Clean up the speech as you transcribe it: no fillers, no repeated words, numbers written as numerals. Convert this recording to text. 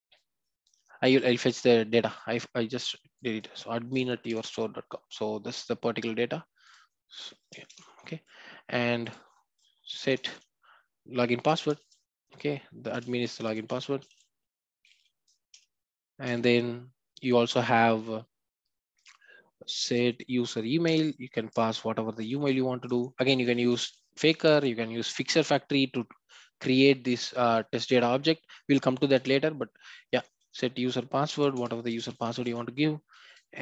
I'll fetch the data. I just did it. So admin@yourstore.com. So this is the particular data. So, yeah, okay, and set login password. Okay, the admin is the login password. And then you also have set user email. You can pass whatever the email you want to do. Again, you can use Faker, you can use Fixer Factory to create this test data object. We'll come to that later, but yeah, set user password, whatever the user password you want to give.